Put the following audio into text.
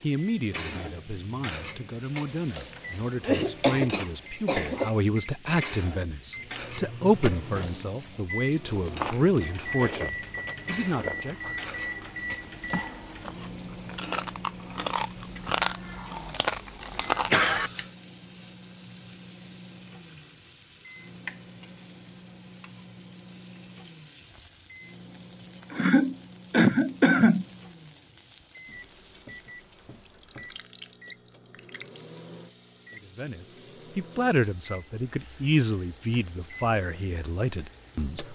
He immediately made up his mind to go to Modena in order to explain to his pupil how he was to act in Venice, to open for himself the way to a brilliant fortune. He did not object. Venice, he flattered himself that he could easily feed the fire he had lighted.